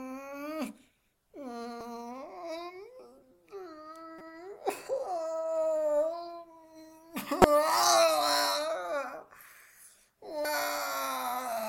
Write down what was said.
(no speech)